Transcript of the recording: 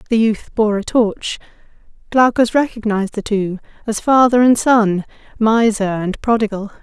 The youth bore a torch. Glaucus recognized the two as father and son, miser and prodigal,